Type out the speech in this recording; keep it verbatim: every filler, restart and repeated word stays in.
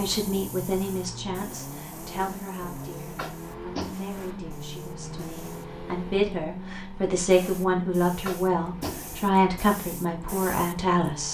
I should meet with any mischance, tell her how dear, how very dear she was to me, and bid her, for the sake of one who loved her well, try and comfort my poor Aunt Alice.